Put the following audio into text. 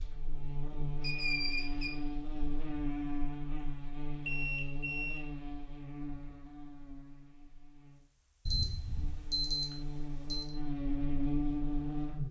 (no speech)